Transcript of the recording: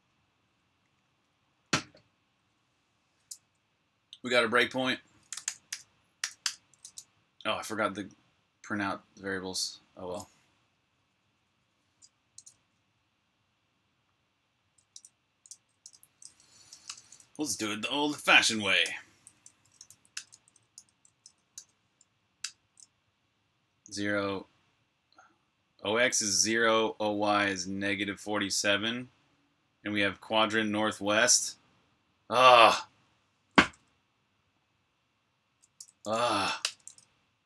We got a breakpoint. Oh, I forgot to print out the variables. Oh well. Let's do it the old-fashioned way. Zero. OX is 0, OY is -47. And we have quadrant northwest.